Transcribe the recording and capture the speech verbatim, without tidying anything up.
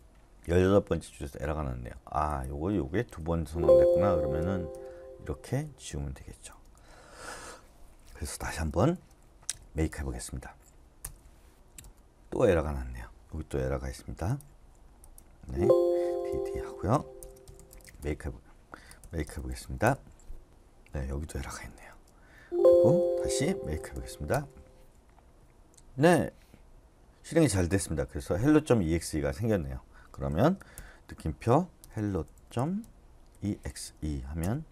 열여덟 번째 줄에서 에러가 났네요. 아, 요거 요게 두 번 선언됐구나. 그러면은 이렇게 지우면 되겠죠. 그래서 다시 한번 메이크 해 보겠습니다. 또 에러가 났네요. 여기 또 에러가 있습니다. 네, 디디 하고요. 메이크 해, 메이크 해 보겠습니다. 네, 여기도 에러가 있네요. 그리고 다시 메이크 해 보겠습니다. 네, 실행이 잘 됐습니다. 그래서 hello.exe가 생겼네요. 그러면 느낌표 hello.exe 하면